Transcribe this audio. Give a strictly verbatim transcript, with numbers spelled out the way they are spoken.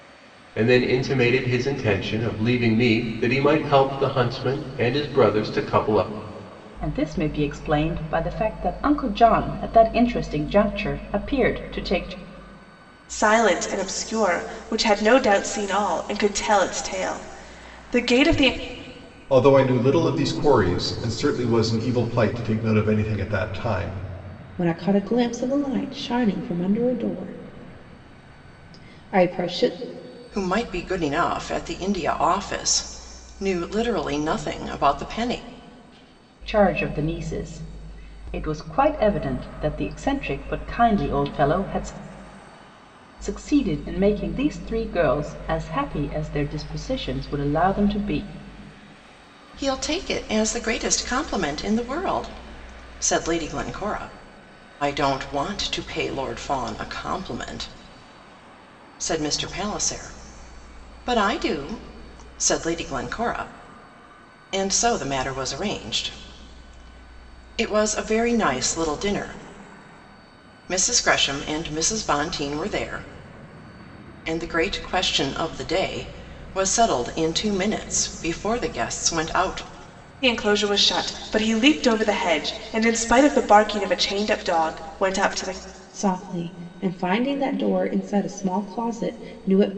and then intimated his intention of leaving me that he might help the huntsman and his brothers to couple up. And this may be explained by the fact that Uncle John at that interesting juncture appeared to take silent and obscure, which had no doubt seen all and could tell its tale. The gate of the Although I knew little of these quarries, and certainly was an evil plight to take note of anything at that time, when I caught a glimpse of a light shining from under a door, I approached it. Who might be good enough at the India office, knew literally nothing about the penny. Charge of the nieces. It was quite evident that the eccentric but kindly old fellow had succeeded in making these three girls as happy as their dispositions would allow them to be. He'll take it as the greatest compliment in the world, said Lady Glencora. I don't want to pay Lord Fawn a compliment, said Mister Palliser. But I do, said Lady Glencora. And so the matter was arranged. It was a very nice little dinner. Missus Gresham and Missus Bonteen were there, and the great question of the day was settled in two minutes before the guests went out. The enclosure was shut, but he leaped over the hedge, and in spite of the barking of a chained-up dog, went up to the softly, and finding that door inside a small closet, knew it